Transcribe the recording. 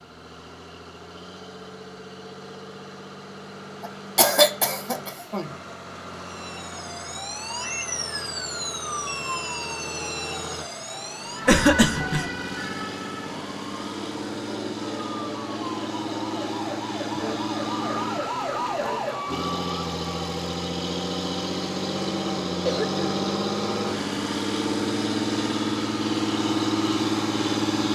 (no speech)